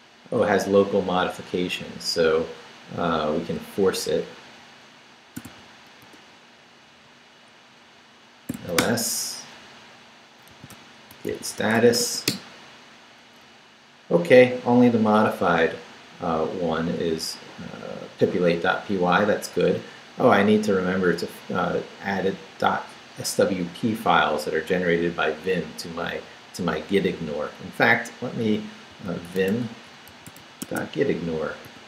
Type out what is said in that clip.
has local modifications, so we can force it. ls get status. Okay, only the modified one is pipulate.py. That's good. Oh, I need to remember to add .swp files that are generated by Vim to my gitignore. In fact, let me vim.gitignore.